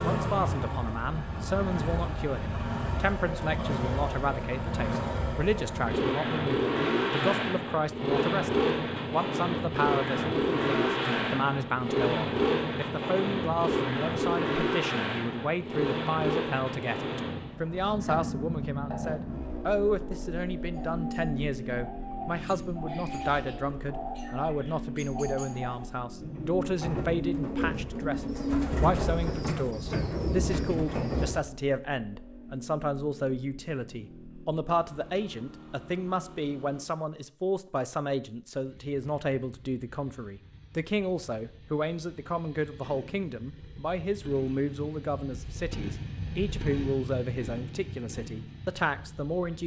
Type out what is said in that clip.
Once fastened upon a man, sermons will not cure him, temperance lectures will not eradicate the taste, religious tracts will not remove it, the gospel of Christ will not arrest it. Once under the power of this awful thirst, the man is bound to go on. If the foaming glass from the other side of perdition, he would wade through the fires of hell to get it. From the almshouse a woman came out and said, "Oh, if this had only been done 10 years ago, my husband would not have died a drunkard, and I would not have been a widow in the almshouse. Daughters in faded and patched dresses, wife sewing for stores." This is called necessity of end, and sometimes also utility. On the part of the agent, a thing must be when someone is forced by some agent so that he is not able to do the contrary. The king also, who aims at the common good of the whole kingdom, by his rule moves all the governors of cities, each of whom rules over his own particular city. The tax, the more induced